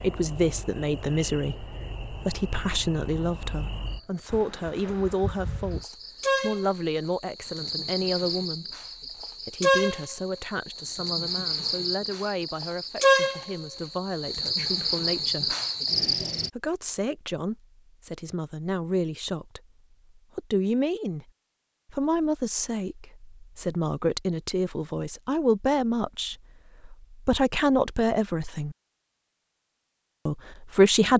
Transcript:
It was this that made the misery, that he passionately loved her, and thought her, even with all her faults, more lovely and more excellent than any other woman. Yet he deemed her so attached to some other man, so led away by her affection for him as to violate her truthful nature. "For God's sake, John," said his mother, now really shocked, "what do you mean?" "For my mother's sake," said Margaret in a tearful voice, "I will bear much, but I cannot bear everything." For if she had